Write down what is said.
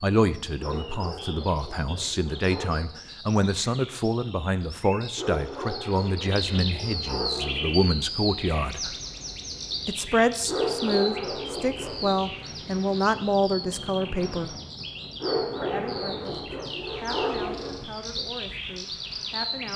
I loitered on the path to the bathhouse in the daytime, and when the sun had fallen behind the forest, I crept along the jasmine hedges of the woman's courtyard. It spreads smooth, sticks well, and will not mold or discolor paper. For added breakfast, half an ounce of powdered orris root, half an ounce